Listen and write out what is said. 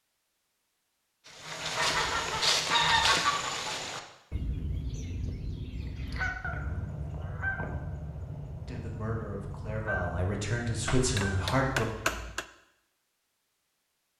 Did the murder of Clerval, I returned to Switzerland heartbroken.